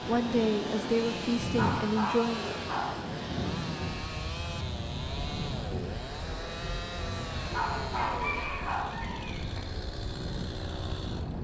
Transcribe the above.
One day, as they were feasting and enjoying